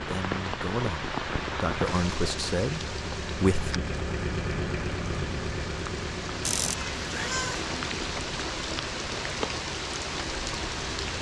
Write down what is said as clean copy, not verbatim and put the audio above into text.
Then go alone, Dr. Arnquist said, with